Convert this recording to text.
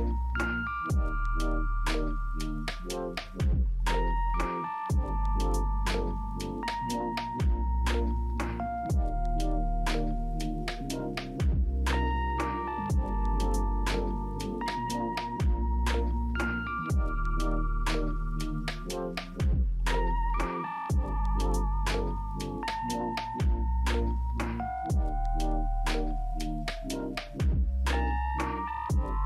(no speech)